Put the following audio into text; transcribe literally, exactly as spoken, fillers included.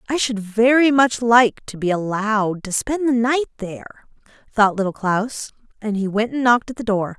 I should very much like to be allowed to spend the night there," thought Little Klaus, and he went and knocked at the door.